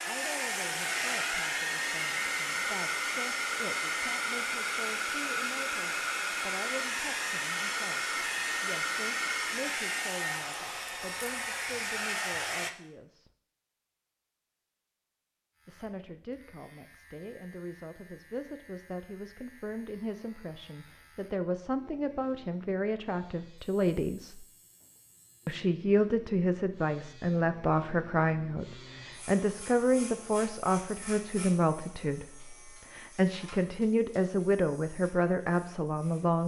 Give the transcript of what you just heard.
The senator did call next day, and the result of his visit was that he was confirmed in his impression that there was something about him very attractive to ladies. She yielded to his advice and left off her crying out, and discovering the force offered her to the multitude. And she continued as a widow with her brother Absalom a long